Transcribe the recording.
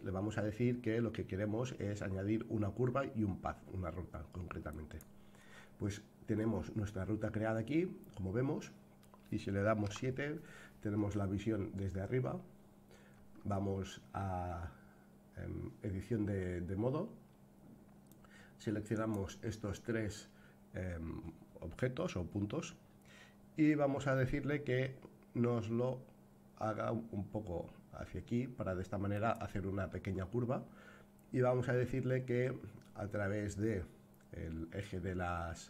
le vamos a decir que lo que queremos es añadir una curva y un path, una ruta concretamente. Pues tenemos nuestra ruta creada aquí, como vemos, y si le damos 7 tenemos la visión desde arriba. Vamos a edición de modo, seleccionamos estos 3 objetos o puntos y vamos a decirle que nos lo haga un poco hacia aquí para de esta manera hacer una pequeña curva, y vamos a decirle que a través de el eje de las